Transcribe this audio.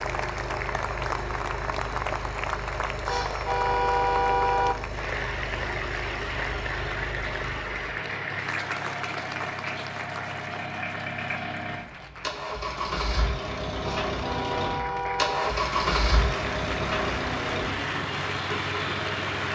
(no speech)